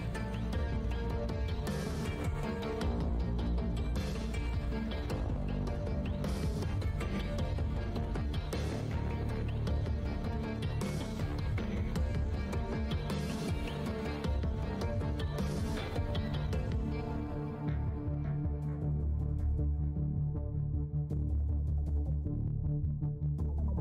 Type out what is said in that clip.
(no speech)